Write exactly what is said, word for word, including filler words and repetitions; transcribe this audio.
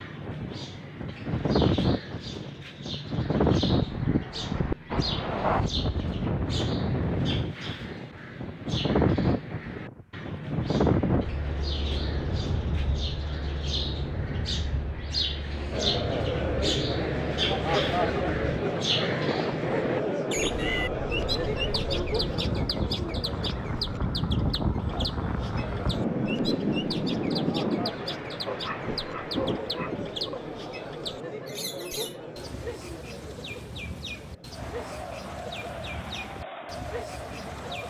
This